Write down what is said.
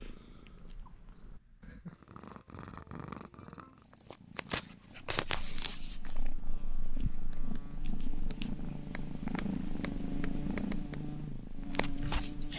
(no speech)